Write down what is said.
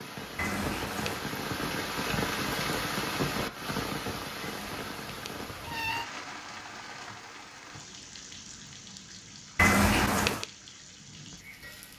(no speech)